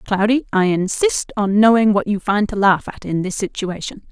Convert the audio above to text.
Cloudy, I insist on knowing what you find to laugh at in this situation.